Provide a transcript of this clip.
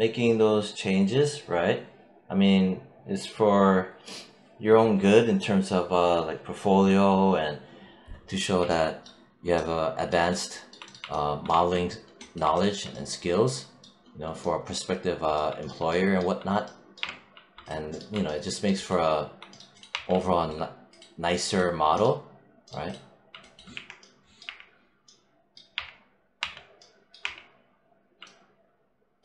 making those changes, right? I mean, it's for your own good in terms of like portfolio and to show that you have advanced modeling knowledge and skills, you know, for a prospective employer and whatnot. And you know, it just makes for a overall nicer model, right?